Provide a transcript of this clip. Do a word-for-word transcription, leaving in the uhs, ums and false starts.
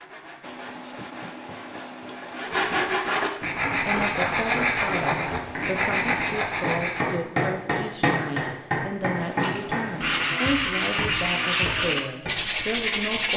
In a pathetic pause, the soccer football stood pressed each night, and the night would return. Once Riley got at the score. There was no